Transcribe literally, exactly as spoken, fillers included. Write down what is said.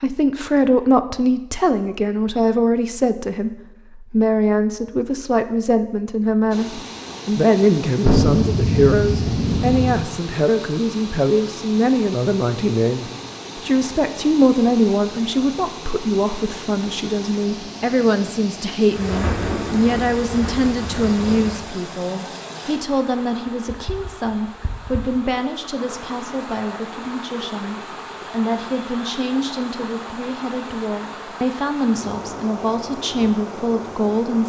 "I think Fred ought not to need telling again what I have already said to him," Mary answered, with a slight resentment in her manner. And then in came the sons of the heroes, Aeneas and Heracles and Peleus and many another mighty name. "She respects you more than anyone, and she would not put you off with fun as she does me." "Everyone seems to hate me, and yet I was intended to amuse people." He told them that he was a king's son who had been banished to this castle by a wicked magician, and that he had been changed into the three-headed dwarf. They found themselves in a vaulted chamber full of gold and